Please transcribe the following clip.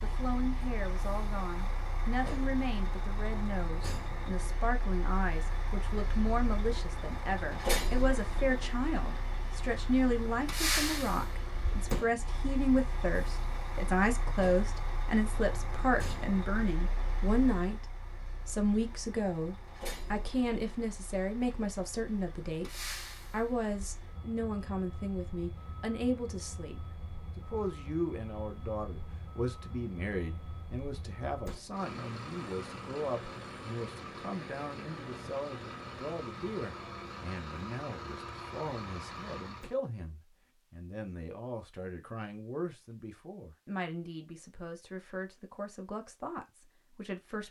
The flowing hair was all gone. Nothing remained but the red nose and the sparkling eyes, which looked more malicious than ever. It was a fair child, stretched nearly lifeless on the rock, its breast heaving with thirst, its eyes closed, and its lips parched and burning. One night, some weeks ago, I can, if necessary, make myself certain of the date, I was, no uncommon thing with me, unable to sleep. Suppose you and our daughter was to be married, and was to have a son, and he was to grow up, and was to come down into the cellar to draw the beer, and Manella was to fall on his head and kill him. And then they all started crying worse than before. It might indeed be supposed to refer to the course of Gluck's thoughts, which had first